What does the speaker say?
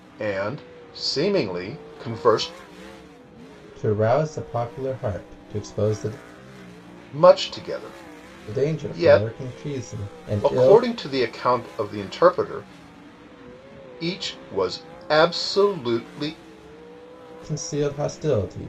and, seemingly, confers to arouse the popular heart, to expose the much together. The danger of lurking treason and according to the account of the interpreter, each was absolutely concealed hostility